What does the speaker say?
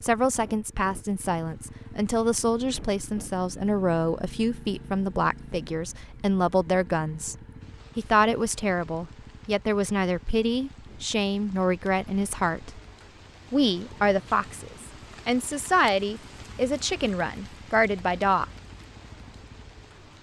Several seconds passed in silence, until the soldiers placed themselves in a row a few feet from the black figures and leveled their guns. He thought it was terrible, yet there was neither pity, shame, nor regret in his heart. We are the foxes, and society is a chicken run guarded by dogs.